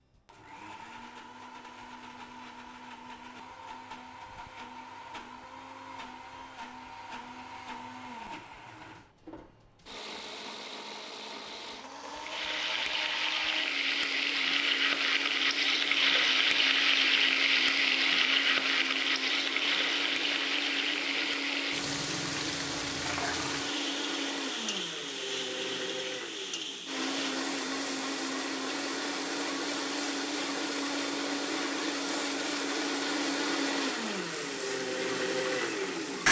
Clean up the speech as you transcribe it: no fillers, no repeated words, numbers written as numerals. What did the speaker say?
(no speech)